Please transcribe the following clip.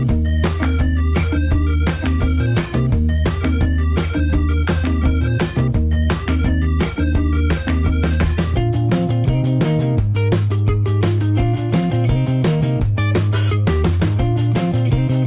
(no speech)